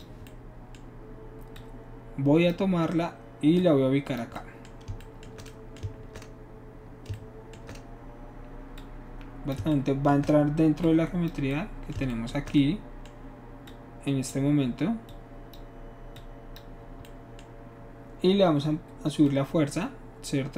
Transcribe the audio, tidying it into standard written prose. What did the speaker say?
Voy a tomarla y la voy a ubicar acá. Básicamente va a entrar dentro de la geometría que tenemos aquí en este momento. Y le vamos a subir la fuerza, ¿cierto?